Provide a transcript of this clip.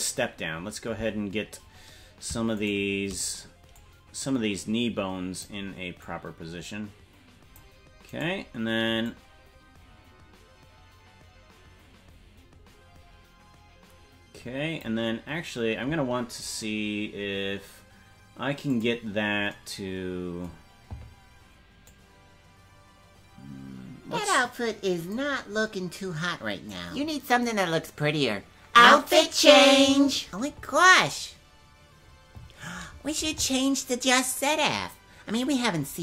step down. Let's go ahead and get some of these knee bones in a proper position. Okay, and then actually I'm gonna want to see if I can get that to... That outfit is not looking too hot right now. You need something that looks prettier. Outfit change! Oh my gosh! We should change to Just Seraph. I mean, we haven't seen